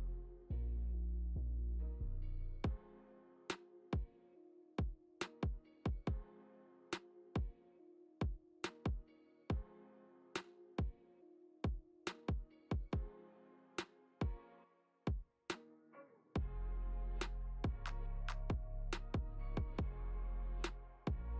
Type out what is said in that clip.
(no speech)